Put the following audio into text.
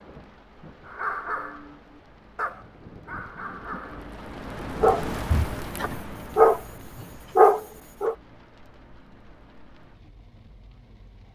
(no speech)